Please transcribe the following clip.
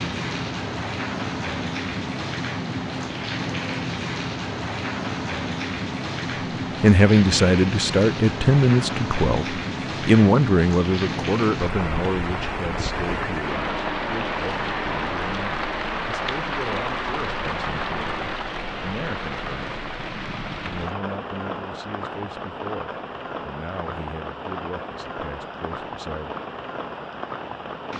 And having decided to start at 10 minutes to 12, in wondering whether the quarter of an hour which had stayed here was supposed to get a lot of tourists passing through. American tourists. He had not been able to see his face before, and now he had a good look as he passed close beside it.